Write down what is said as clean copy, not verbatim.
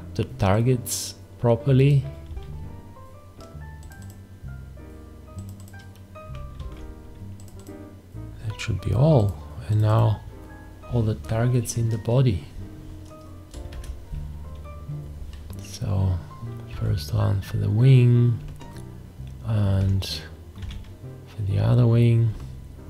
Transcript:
the targets properly. That should be all. And now all the targets in the body. So first one for the wing and for the other wing.